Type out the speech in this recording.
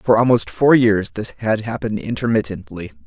For almost 4 years, this had happened intermittently.